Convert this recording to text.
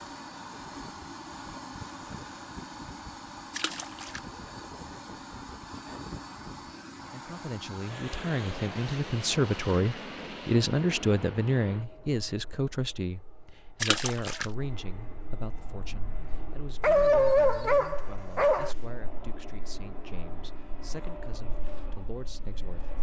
And confidentially retiring with him into the conservatory, it is understood that Veneering is his co-trustee, and that they are arranging about the fortune, and was given away by Norman Twemlow, Esquire of Duke Street, St. James's, second cousin to Lord Snigsworth.